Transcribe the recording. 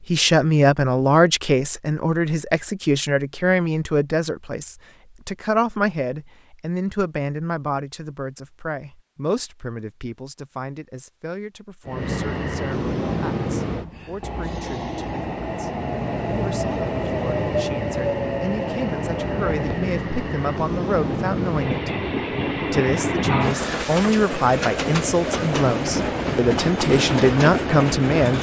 He shut me up in a large case and ordered his executioner to carry me into a desert place, to cut off my head, and then to abandon my body to the birds of prey. Most primitive peoples defined it as failure to perform certain ceremonial acts, or to bring tribute to the gods. "Never saw them before," she answered, "and you came in such a hurry that you may have picked them up on the road without knowing it." To this the genius only replied by insults and blows, for the temptation did not come to man